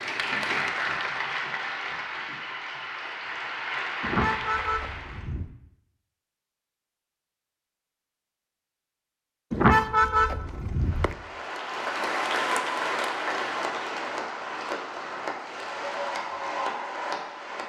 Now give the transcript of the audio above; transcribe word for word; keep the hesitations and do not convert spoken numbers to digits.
(no speech)